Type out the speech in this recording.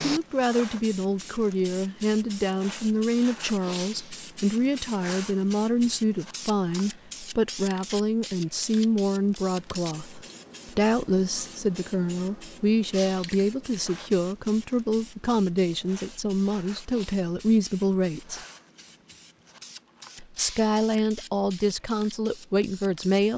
He looked rather to be an old courtier handed down from the reign of Charles, and reattired in a modern suit of fine but raveling and seam worn broadcloth. "Doubtless," said the Colonel, "we shall be able to secure comfortable accommodations at some modest hotel at reasonable rates." "Skyland all disconsolate, waiting for its mail?"